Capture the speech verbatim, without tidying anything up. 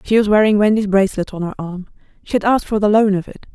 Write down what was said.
She was wearing Wendy's bracelet on her arm. She had asked for the loan of it,